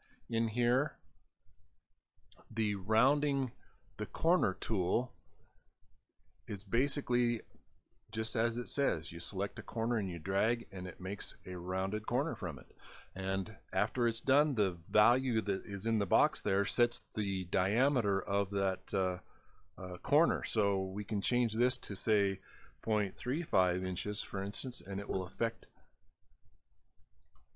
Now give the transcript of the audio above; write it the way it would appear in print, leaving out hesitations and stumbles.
in here, the rounding the corner tool is basically just as it says. You select a corner and you drag, and it makes a rounded corner from it. And after it's done, the value that is in the box there sets the diameter of that corner. So we can change this to say 0.35 inches, for instance, and it will affect